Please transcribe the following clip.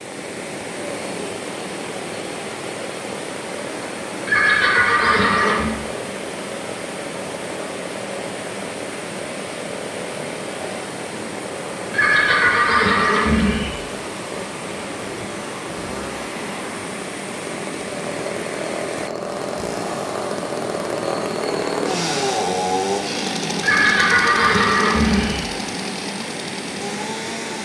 (no speech)